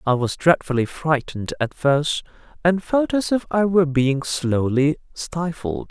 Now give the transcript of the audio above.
I was dreadfully frightened at first, and felt as if I were being slowly stifled.